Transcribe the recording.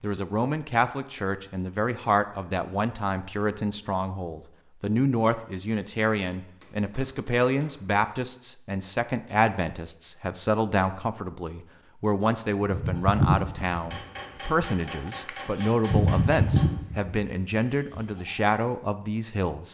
There is a Roman Catholic Church in the very heart of that one-time Puritan stronghold. The New North is Unitarian, and Episcopalians, Baptists, and Second Adventists have settled down comfortably where once they would have been run out of town. Personages, but notable events, have been engendered under the shadow of these hills.